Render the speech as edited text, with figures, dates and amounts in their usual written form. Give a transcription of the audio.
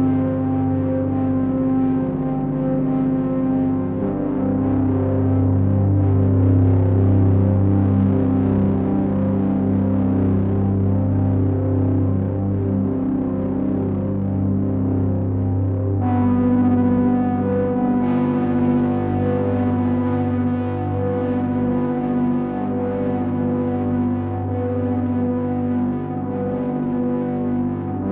(no speech)